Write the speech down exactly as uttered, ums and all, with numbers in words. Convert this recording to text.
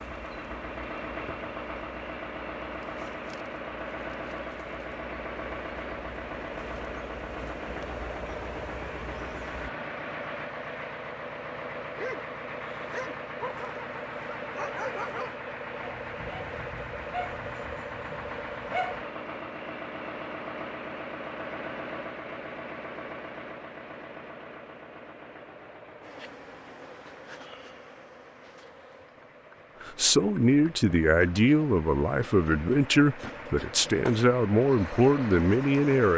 So near to the ideal of a life of adventure that it stands out more important than many an era